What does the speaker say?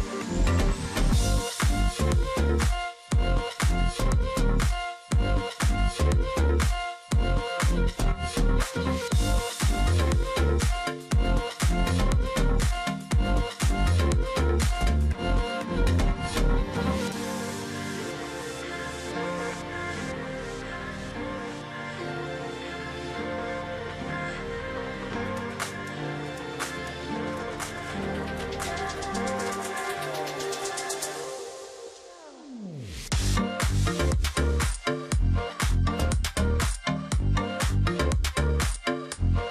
(no speech)